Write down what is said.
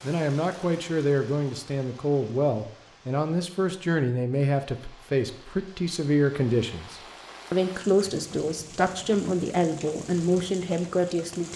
then I am not quite sure they are going to stand the cold well, and on this first journey they may have to face pretty severe conditions. Having closed his doors, touched him on the elbow and motioned him courteously